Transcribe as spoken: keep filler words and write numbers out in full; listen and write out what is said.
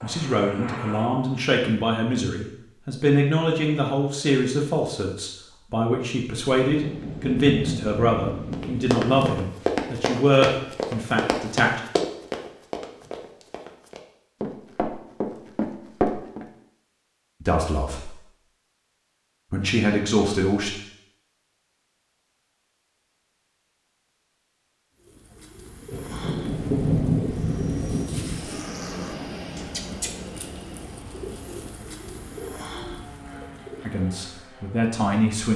Missus Rowland, alarmed and shaken by her misery, has been acknowledging the whole series of falsehoods by which she persuaded, convinced her brother, who did not love him, that you were, in fact, detached. Does love. When she had exhausted all she... with their tiny swim